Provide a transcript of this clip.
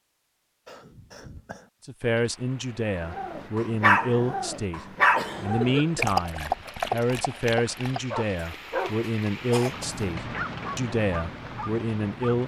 Affairs in Judea were in an ill state. In the meantime, Herod's affairs in Judea were in an ill state. Judea were in an ill